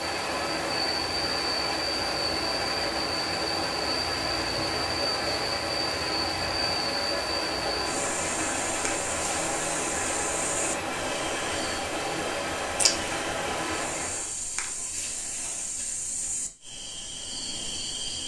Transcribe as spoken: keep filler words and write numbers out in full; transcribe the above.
(no speech)